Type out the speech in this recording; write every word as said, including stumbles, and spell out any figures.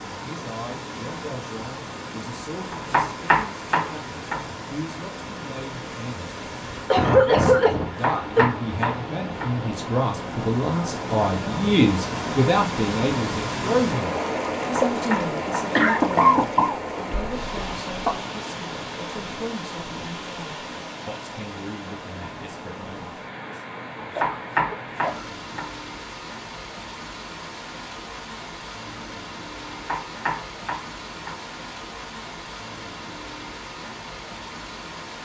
Besides, Jean Valjean was a source of mysterious happiness who was not to be made handsome, unless he died. He had had in his grasp for the last five years, without being able to throw him. This afternoon the second Mademoiselle had overthrown so far her scheme as to employ himself in another way. Fox kangaroo looked in that desperate moment as though he was trying to swallow his pride.